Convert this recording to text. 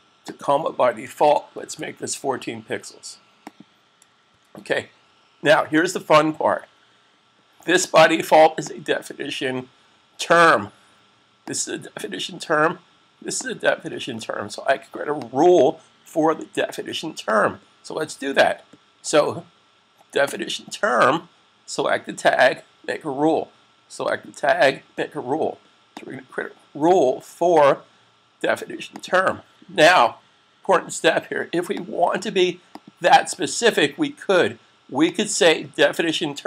To Chroma by default, let's make this 14 pixels. Okay, now here's the fun part. This by default is a definition term. This is a definition term. This is a definition term. So I could create a rule for the definition term. So let's do that. So definition term, select the tag, make a rule. Select the tag, make a rule. So we're going to create a rule for definition term. Now, important step here. If we want to be that specific, we could say definition term.